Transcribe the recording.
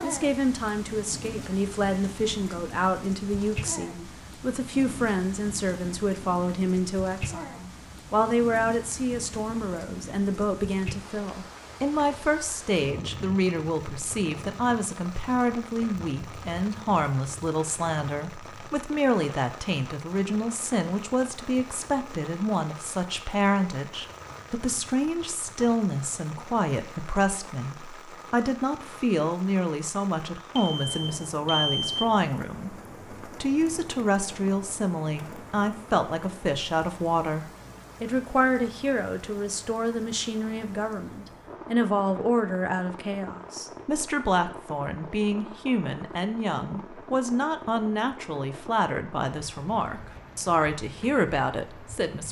This gave him time to escape, and he fled in the fishing boat out into the Euxine, with a few friends and servants who had followed him into exile. While they were out at sea, a storm arose, and the boat began to fill. In my first stage, the reader will perceive that I was a comparatively weak and harmless little slander, with merely that taint of original sin which was to be expected in one of such parentage. But the strange stillness and quiet oppressed me. I did not feel nearly so much at home as in Mrs. O'Reilly's drawing-room. To use a terrestrial simile, I felt like a fish out of water. It required a hero to restore the machinery of government and evolve order out of chaos. Mr. Blackthorne, being human and young, was not unnaturally flattered by this remark. "Sorry to hear about it," said Mr.